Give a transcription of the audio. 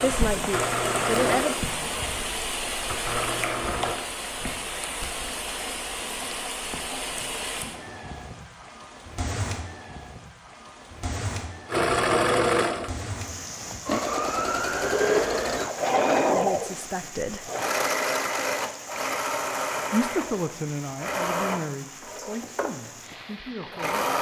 This might be it. Did it ever? I had suspected. Mr. Phillotson and I are to be married quite soon.